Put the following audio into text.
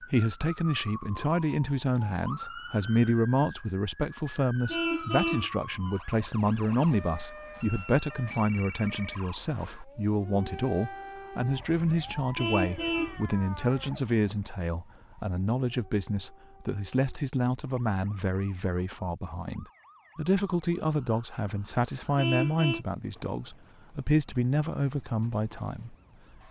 He has taken the sheep entirely into his own hands, has merely remarked with a respectful firmness, "That instruction would place them under an omnibus. You had better confine your attention to yourself, you will want it all," and has driven his charge away with an intelligence of ears and tail, and a knowledge of business that has left his lout of a man very, very far behind. The difficulty other dogs have in satisfying their minds about these dogs appears to be never overcome by time.